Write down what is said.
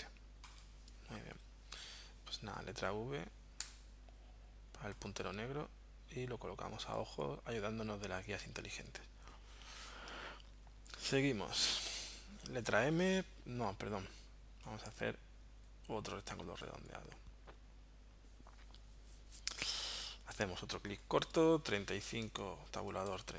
Muy bien. Pues nada, letra V para el puntero negro y lo colocamos a ojo ayudándonos de las guías inteligentes. Seguimos. Letra M, no, perdón. Vamos a hacer otro rectángulo redondeado. Hacemos otro clic corto, 35, tabulador 35.